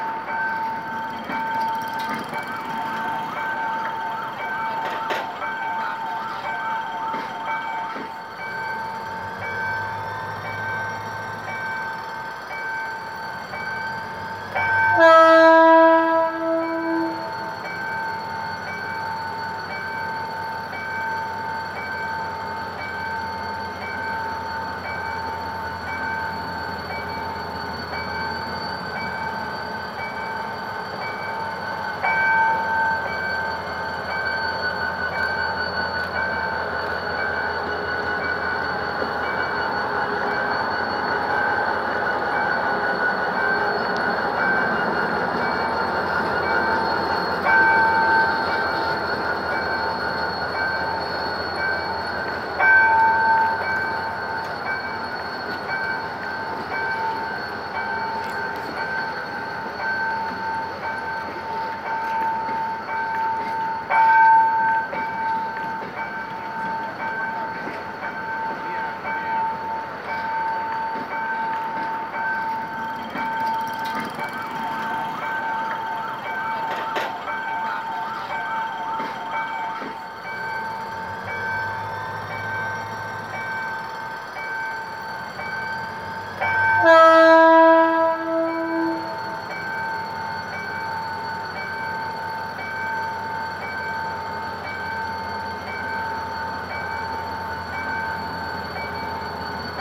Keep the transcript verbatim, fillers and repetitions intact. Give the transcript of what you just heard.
(no speech)